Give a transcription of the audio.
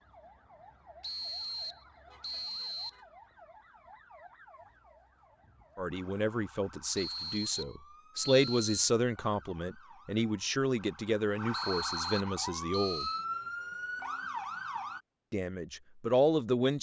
Party whenever he felt it safe to do so. Slade was his southern complement, and he would surely get together a new force as venomous as the old. Damage, but all of the wind